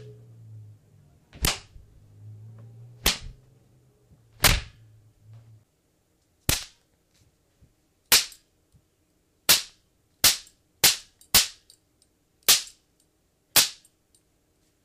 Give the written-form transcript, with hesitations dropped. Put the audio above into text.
(no speech)